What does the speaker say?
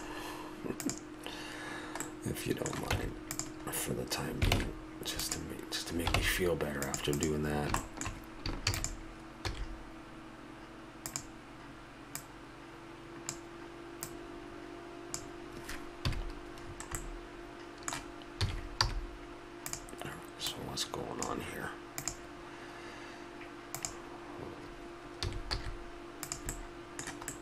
if you don't mind, for the time being, just to make me feel better after doing that. So what's going on here?